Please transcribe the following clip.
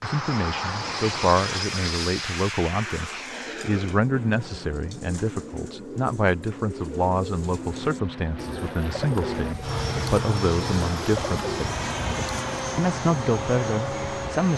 This information, so far as it may relate to local objects, is rendered necessary and difficult not by a difference of laws and local circumstances within a single state, but of those among different states. Let's not go further. Some